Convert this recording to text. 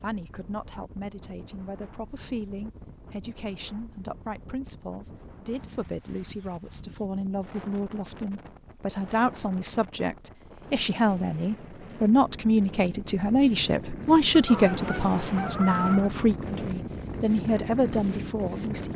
Fanny could not help meditating whether proper feeling, education, and upright principles did forbid Lucy Roberts to fall in love with Lord Lufton, but her doubts on this subject, if she held any, were not communicated to her ladyship. Why should he go to the parsonage now more frequently than he had ever done before Lucy